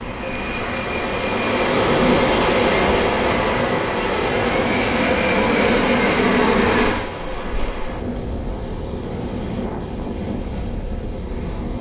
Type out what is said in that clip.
(no speech)